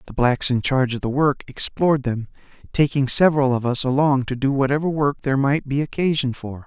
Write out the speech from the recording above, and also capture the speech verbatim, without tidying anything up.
The blacks in charge of the work explored them, taking several of us along to do whatever work there might be occasion for.